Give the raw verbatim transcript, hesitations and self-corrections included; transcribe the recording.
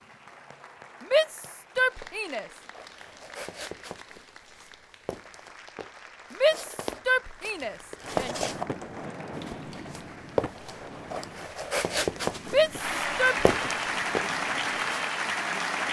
Mister Penis! Mister Penis! Mister